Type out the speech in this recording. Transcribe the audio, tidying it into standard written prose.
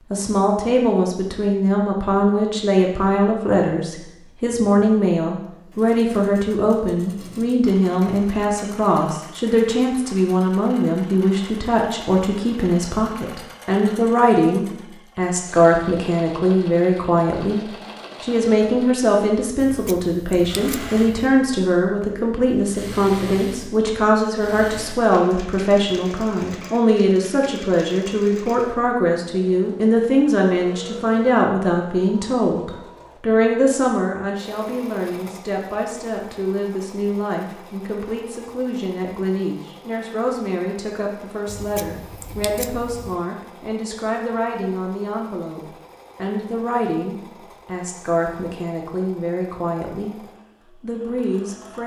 A small table was between them, upon which lay a pile of letters, his morning mail, ready for her to open, read to him, and pass across, should there chance to be one among them he wished to touch or to keep in his pocket. "And the writing?" asked Garth mechanically, very quietly. "She is making herself indispensable to the patient." Then he turns to her with a completeness of confidence which causes her heart to swell with professional pride. "Only it is such a pleasure to report progress to you in the things I manage to find out without being told. During the summer I shall be learning step by step to live this new life in complete seclusion at Gleneesh." Nurse Rosemary took up the first letter, read the postmark, and described the writing on the envelope. "And the writing?" asked Garth mechanically, very quietly. "The breeze